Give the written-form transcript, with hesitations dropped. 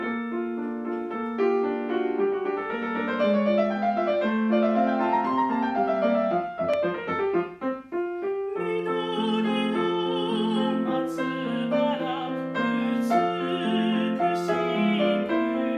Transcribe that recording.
(no speech)